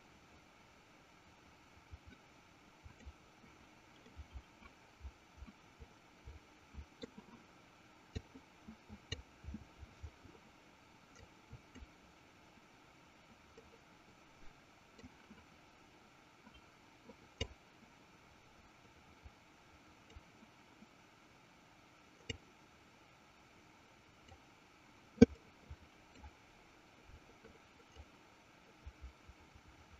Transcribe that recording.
(no speech)